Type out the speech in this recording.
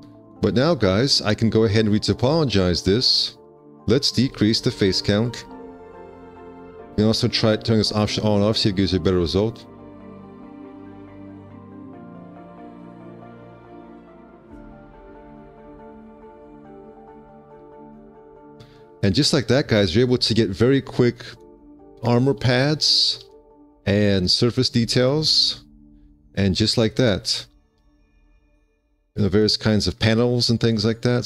But now guys, I can go ahead and retopologize this. Let's decrease the face count. You can also try turning this option on and off, see if it gives you a better result. And just like that guys, you're able to get very quick armor pads and surface details. And just like that, you know, various kinds of panels and things like that.